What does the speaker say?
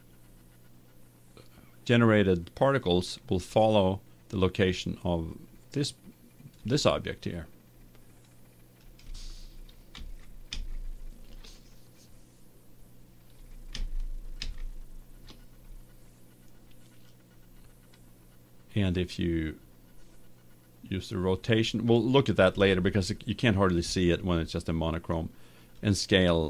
generated particles will follow the location of this object here. And if you use the rotation, we'll look at that later because you can't hardly see it when it's just a monochrome, and scale